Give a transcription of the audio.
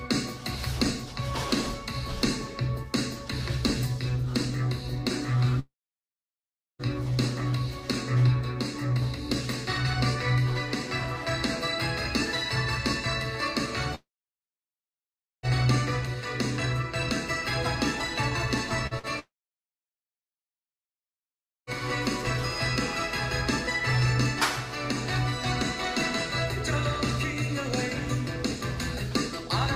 (no speech)